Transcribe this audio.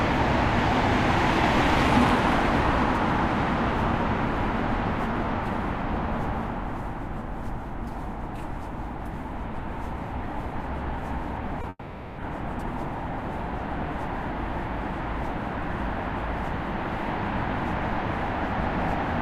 (no speech)